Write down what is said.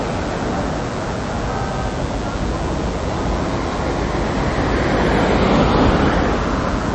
(no speech)